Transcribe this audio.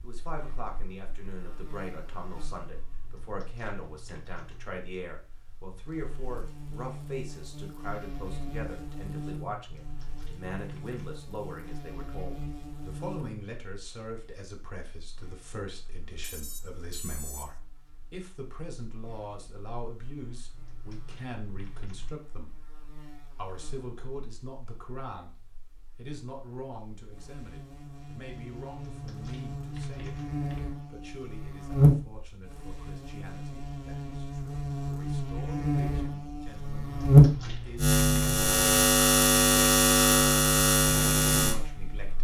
It was 5 o'clock in the afternoon of the bright autumnal Sunday, before a candle was sent down to try the air, while 3 or 4 rough faces stood crowded close together, attentively watching it, the man at the windlass lowering as they were told. The following letter served as a preface to the first edition of this memoir. If the present laws allow abuse, we can reconstruct them. Our civil code is not the Quran. It is not wrong to examine it. It may be wrong for me to say it, but surely it is unfortunate for Christianity that is true. To restore religion, gentlemen, is